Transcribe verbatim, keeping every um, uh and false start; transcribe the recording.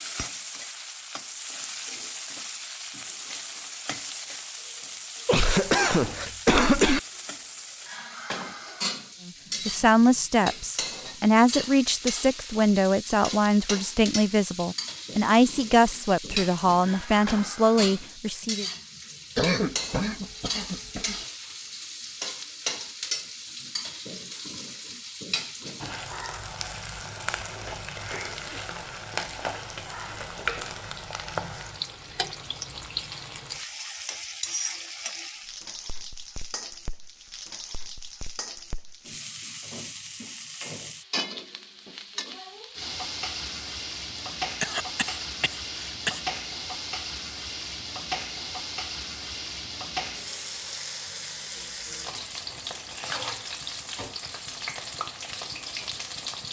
The soundless steps, and as it reached the sixth window its outlines were distinctly visible. An icy gust swept through the hall, and the phantom slowly receded.